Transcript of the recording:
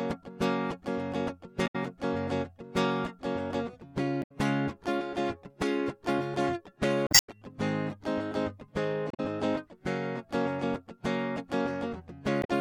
(no speech)